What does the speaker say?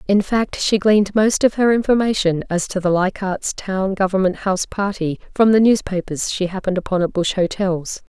In fact, she gleaned most of her information as to the Leichhardt's Town Government House party from the newspapers she happened upon at Bush hotels.